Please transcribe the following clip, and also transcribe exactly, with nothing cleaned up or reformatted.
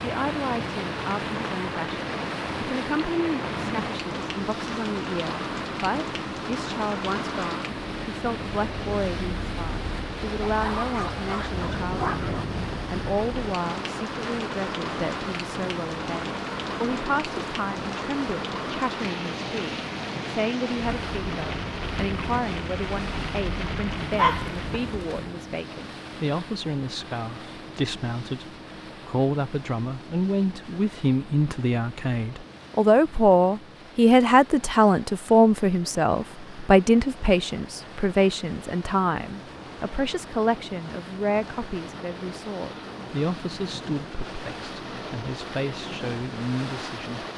He idolised him after his own fashion. He can accompany snappishness and boxes on the ear, but, this child once gone, he felt the black void in his heart. He would allow no one to mention the child's name, and all the while secretly regretted that he was so well behaved. For he passed his time in trembling, chattering his teeth, saying that he had a fever, and inquiring whether one could aid in printing beds when the fever ward was vacant. The officer in the scarf dismounted, called up a drummer, and went with him into the arcade. Although poor, he had had the talent to form for himself, by dint of patience, privations, and time, a precious collection of rare copies of every sort. The officer stood perplexed, and his face showed indecision.